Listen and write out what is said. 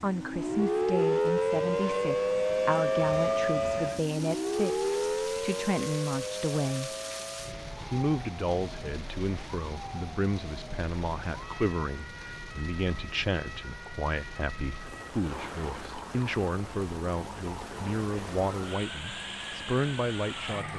On Christmas Day in '76, our gallant troops with bayonets fixed to Trenton marched away. He moved a doll's head to and fro, the brims of his Panama hat quivering, and began to chant in a quiet, happy, foolish voice. Inshore and further out, the mirror of water whitened, spurned by light shot